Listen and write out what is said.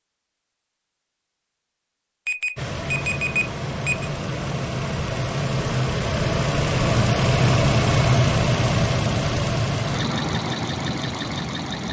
(no speech)